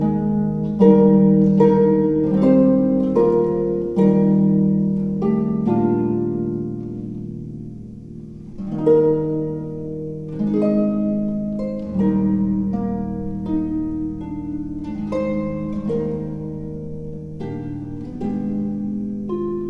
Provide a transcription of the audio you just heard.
(no speech)